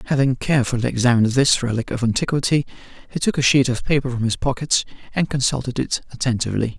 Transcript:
Having carefully examined this relic of antiquity, he took a sheet of paper from his pocket and consulted it attentively.